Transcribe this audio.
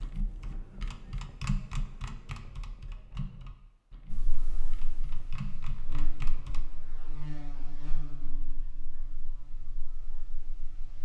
(no speech)